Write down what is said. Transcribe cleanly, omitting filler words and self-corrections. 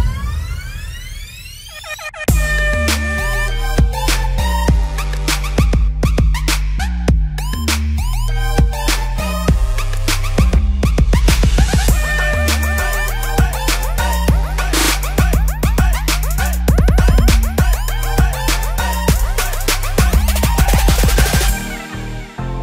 (no speech)